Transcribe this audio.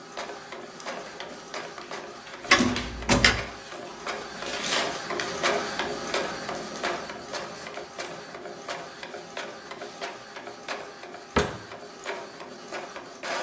(no speech)